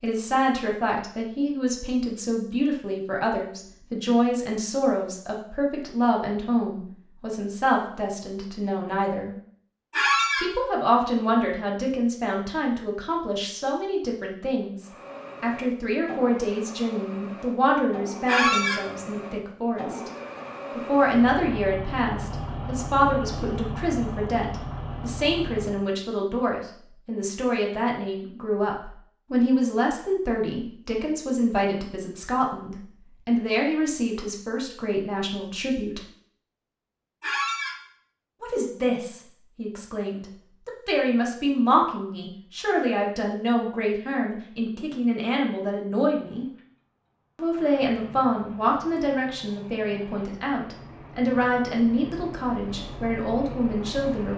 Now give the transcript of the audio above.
It is sad to reflect that he who has painted so beautifully for others the joys and sorrows of perfect love and home was himself destined to know neither. People have often wondered how Dickens found time to accomplish so many different things. After 3 or 4 days' journeying, the wanderers found themselves in a thick forest. Before another year had passed, his father was put into prison for debt, the same prison in which little Dorrit, in the story of that name, grew up. When he was less than 30, Dickens was invited to visit Scotland, and there he received his first great national tribute. "What is this?" he exclaimed. "The fairy must be mocking me. Surely I've done no great harm in kicking an animal that annoyed me." Mauvelet and the fawn walked in the direction the fairy had pointed out, and arrived at a neat little cottage where an old woman showed them